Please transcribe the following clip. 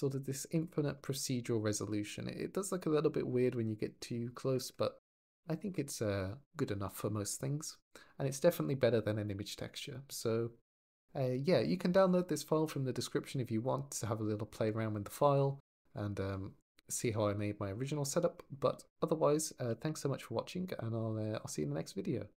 sort of this infinite procedural resolution. It does look a little bit weird when you get too close, but I think it's good enough for most things. And it's definitely better than an image texture. So yeah, you can download this file from the description if you want to have a little play around with the file and see how I made my original setup. But otherwise, thanks so much for watching, and I'll see you in the next video.